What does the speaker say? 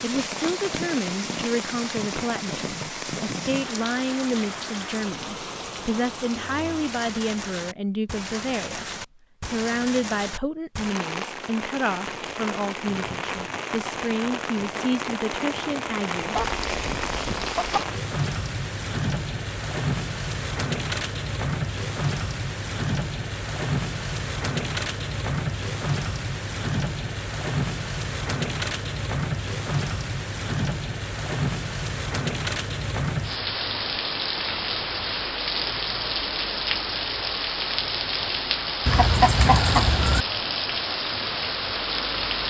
it was still determined to reconquer the Palatinate, a state lying in the midst of Germany, possessed entirely by the Emperor and Duke of Bavaria, surrounded by potent enemies, and cut off from all communication. This spring he was seized with a tertian ague.